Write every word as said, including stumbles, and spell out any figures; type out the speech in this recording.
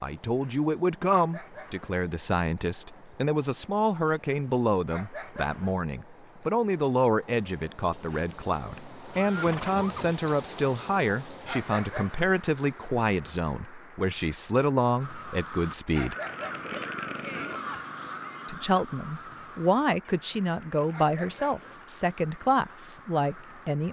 "I told you it would come," declared the scientist, and there was a small hurricane below them that morning, but only the lower edge of it caught the red cloud. And when Tom sent her up still higher, she found a comparatively quiet zone where she slid along at good speed. To Cheltenham. Why could she not go by herself, second class, like any